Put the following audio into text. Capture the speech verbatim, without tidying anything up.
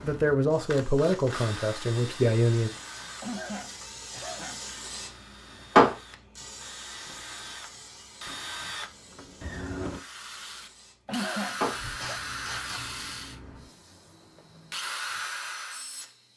that there was also a poetical contest in which the Ionians...